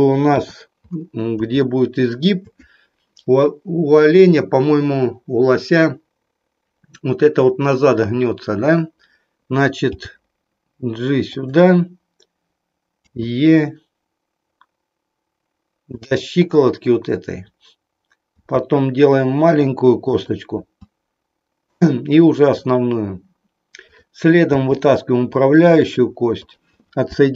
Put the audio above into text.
у нас, где будет изгиб, у оленя, по-моему, у лося, вот это вот назад гнется, да? Значит, G сюда, E до щиколотки вот этой. Потом делаем маленькую косточку и уже основную. Следом вытаскиваем управляющую кость, отсоединяем.